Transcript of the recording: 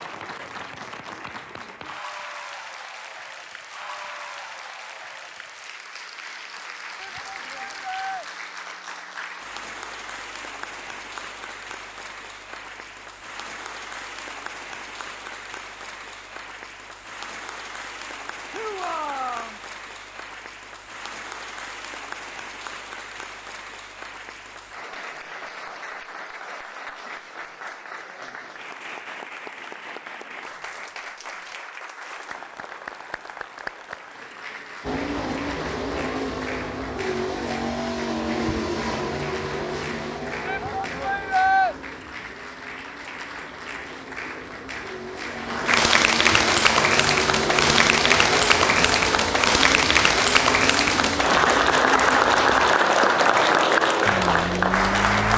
(no speech)